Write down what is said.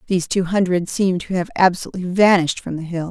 These 200 seemed to have absolutely vanished from the hill.